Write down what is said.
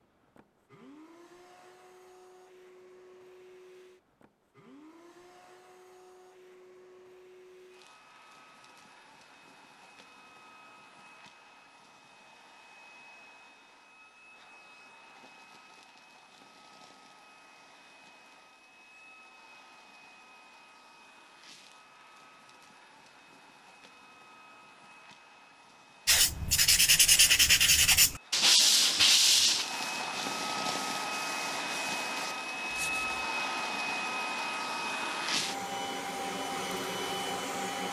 (no speech)